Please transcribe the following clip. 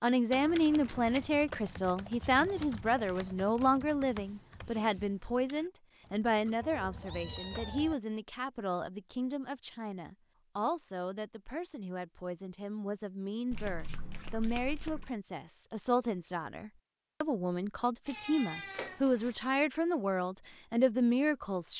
On examining the planetary crystal, he found that his brother was no longer living, but had been poisoned, and by another observation that he was in the capital of the kingdom of China; also that the person who had poisoned him was of mean birth, though married to a princess, a sultan's daughter, of a woman called Fatima, who was retired from the world, and of the miracles